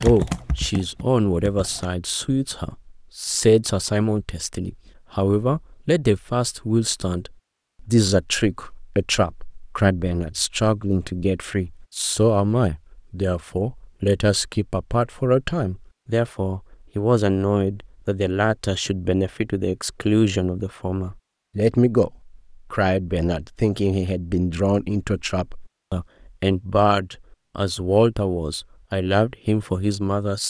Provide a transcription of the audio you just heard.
Oh, she's on whatever side suits her, said Sir Simon testily. However, let the first will stand. This is a trick, a trap, cried Bernard, struggling to get free. So am I. Therefore, let us keep apart for a time. Therefore, he was annoyed that the latter should benefit to the exclusion of the former. Let me go, cried Bernard, thinking he had been drawn into a trap. And bad as Walter was, I loved him for his mother's